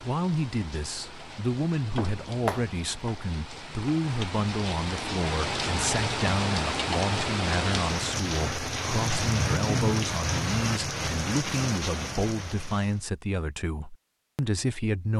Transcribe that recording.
While he did this, the woman who had already spoken threw her bundle on the floor and sat down in a flaunting manner on a stool, crossing her elbows on her knees and looking with a bold defiance at the other two, as if he had no